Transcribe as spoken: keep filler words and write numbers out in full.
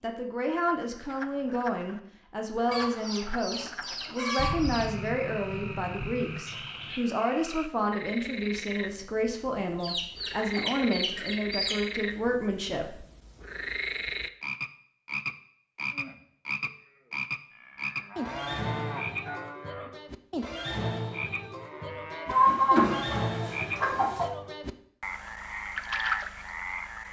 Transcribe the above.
That the greyhound is comely in going, as well as in repose, was recognized very early by the Greeks, whose artists were fond of introducing this graceful animal as an ornament in their decorative workmanship.